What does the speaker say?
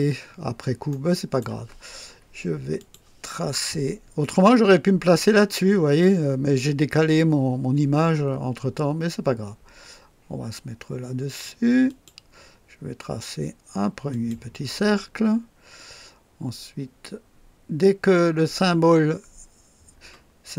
Et après coup, ben, c'est pas grave. Je vais tracer. Autrement, j'aurais pu me placer là-dessus, vous voyez, mais j'ai décalé mon image entre-temps, mais c'est pas grave. On va se mettre là-dessus. Je vais tracer un premier petit cercle. Ensuite, dès que le symbole